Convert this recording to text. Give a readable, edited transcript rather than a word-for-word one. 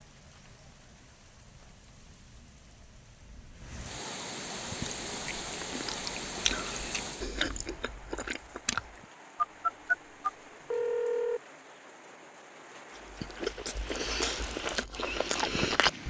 (no speech)